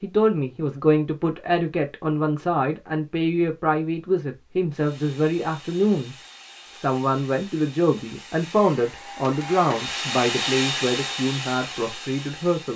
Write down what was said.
He told me he was going to put etiquette on one side and pay you a private visit himself this very afternoon. Someone went to the jogi and found it on the ground by the place where the queen had prostrated herself.